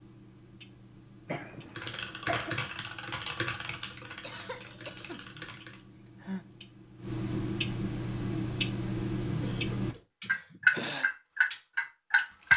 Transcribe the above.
(no speech)